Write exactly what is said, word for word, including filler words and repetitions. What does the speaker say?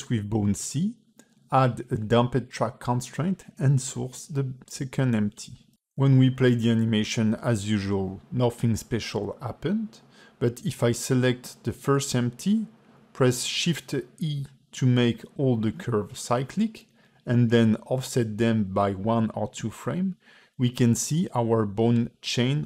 with bouncy, add a damped track constraint, and source the second empty. When we play the animation as usual, nothing special happened, but if I select the first empty, press Shift E to make all the curves cyclic, and then offset them by one or two frames, we can see our bone chain